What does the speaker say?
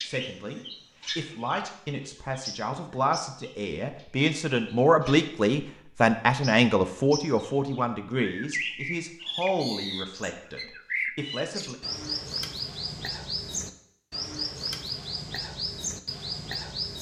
Secondly, if light in its passage out of glass into air be incident more obliquely than at an angle of 40 or 41 degrees, it is wholly reflected. If less oblique...